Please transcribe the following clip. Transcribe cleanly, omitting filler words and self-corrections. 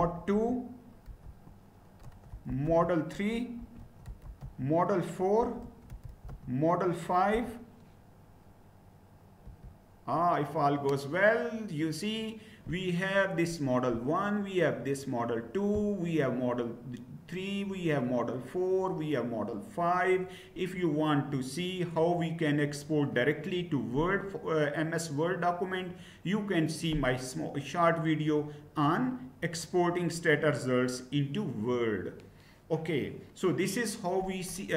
Mod 2, Model 3, Model 4, Model 5. If all goes well, you see we have this Model 1, we have this Model 2, we have Model 3, we have Model 4, we have Model 5. If you want to see how we can export directly to Word, MS Word document, you can see my short video on exporting stata results into Word. Okay, so this is how we see